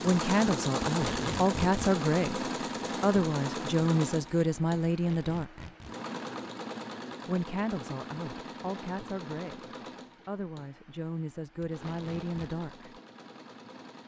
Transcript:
When candles are out, all cats are gray. Otherwise, Joan is as good as my lady in the dark. When candles are out, all cats are gray. Otherwise, Joan is as good as my lady in the dark.